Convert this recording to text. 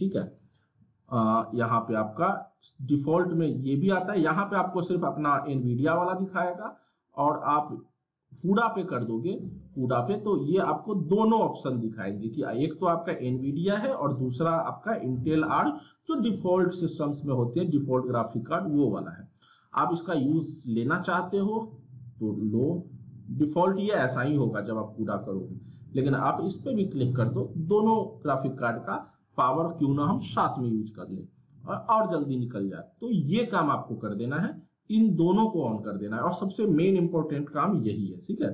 ठीक है। यहाँ पे आपका डिफॉल्ट में ये भी आता है, यहाँ पे आपको सिर्फ अपना एनवीडिया वाला दिखाएगा और आप हुडा पे कर दोगे हुडा पे तो ये आपको दोनों ऑप्शन दिखाएंगे कि एक तो आपका एनवीडिया है और दूसरा आपका इंटेल आर्क जो डिफॉल्ट सिस्टम्स में होते हैं, डिफॉल्ट ग्राफिक कार्ड वो वाला है। आप इसका यूज लेना चाहते हो तो लो, डिफॉल्ट ये ऐसा ही होगा जब आप हुडा करोगे, लेकिन आप इस पे भी क्लिक कर दो, दोनों ग्राफिक कार्ड का पावर क्यों ना हम साथ में यूज कर ले और जल्दी निकल जाए। तो ये काम आपको कर देना है, इन दोनों को ऑन कर देना है और सबसे मेन इंपॉर्टेंट काम यही है, ठीक है।